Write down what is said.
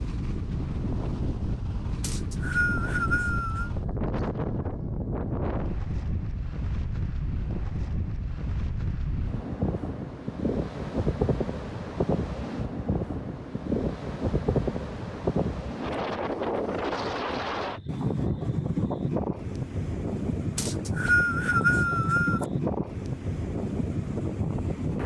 (no speech)